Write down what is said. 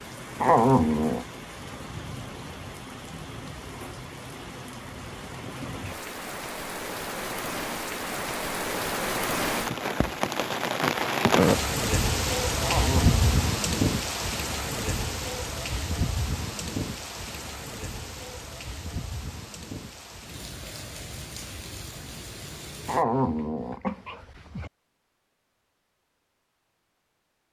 (no speech)